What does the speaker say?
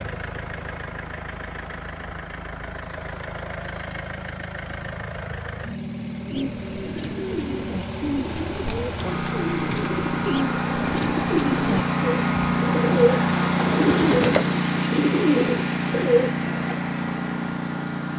(no speech)